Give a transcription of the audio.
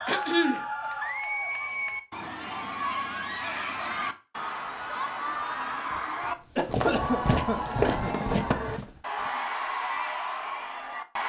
(no speech)